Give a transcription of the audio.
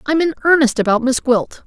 I'm in earnest about Miss Gwilt.